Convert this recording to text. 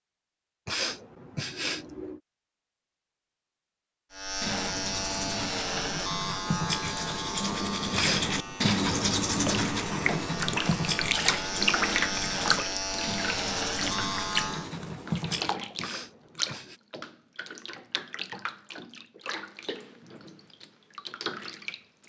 (no speech)